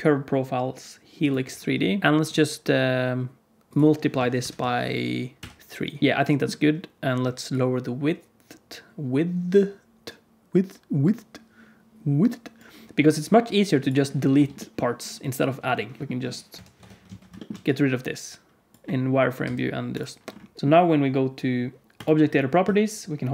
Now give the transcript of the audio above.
Curve Profiles Helix 3D. And let's just multiply this by 3. Yeah, I think that's good. And let's lower the width, because it's much easier to just delete parts instead of adding. We can just get rid of this in wireframe view and just... So now when we go to Object Data Properties, we can